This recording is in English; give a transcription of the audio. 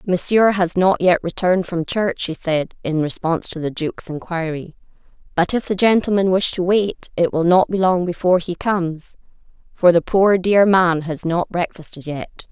"Monsieur has not yet returned from church," she said, in response to the Duke's inquiry. "But if the gentlemen wish to wait, it will not be long before he comes, for the poor dear man has not breakfasted yet."